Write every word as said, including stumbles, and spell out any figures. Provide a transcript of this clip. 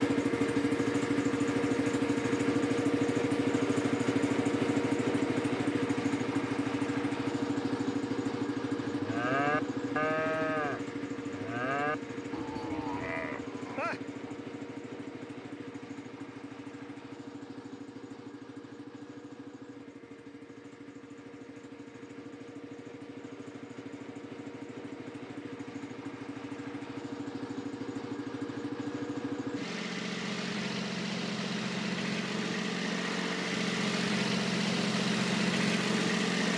(no speech)